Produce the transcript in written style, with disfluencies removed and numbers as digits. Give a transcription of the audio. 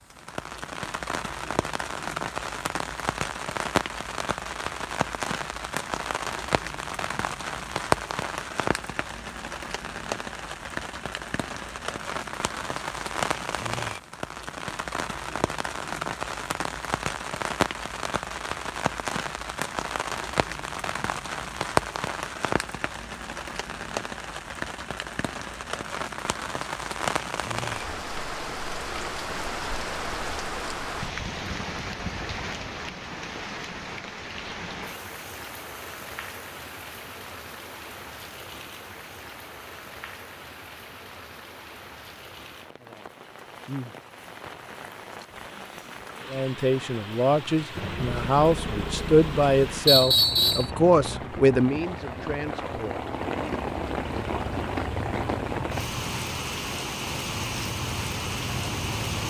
Plantation of larches and a house which stood by itself, of course, were the means of transport.